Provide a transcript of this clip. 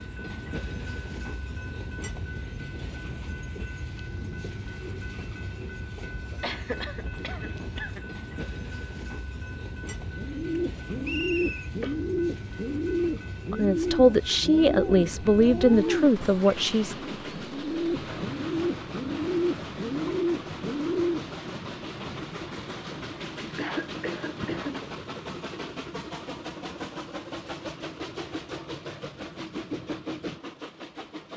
Chris told that she at least believed in the truth of what she said.